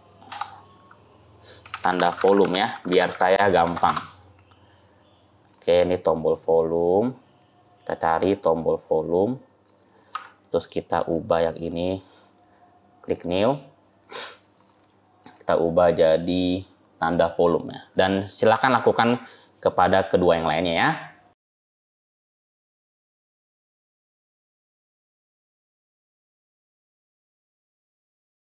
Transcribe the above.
tanda volume ya, biar saya gampang. Oke, ini tombol volume. Kita cari tombol volume. Terus kita ubah yang ini. Klik new. Kita ubah jadi tanda volume ya. Dan silakan lakukan kepada kedua yang lainnya ya.